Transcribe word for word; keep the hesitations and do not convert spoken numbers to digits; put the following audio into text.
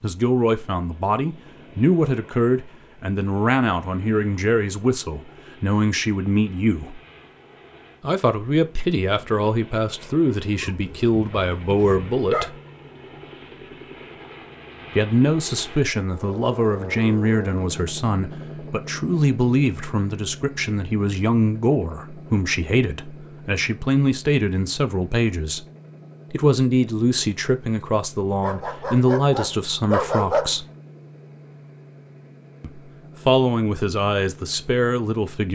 as Gilroy found the body, knew what had occurred, and then ran out on hearing Jerry's whistle, knowing she would meet you. I thought it would be a pity after all he passed through that he should be killed by a Boer bullet. He had no suspicion that the lover of Jane Reardon was her son, but truly believed from the description that he was young Gore, whom she hated, as she plainly stated in several pages. It was indeed Lucy tripping across the lawn in the lightest of summer frocks, following with his eyes the spare little figure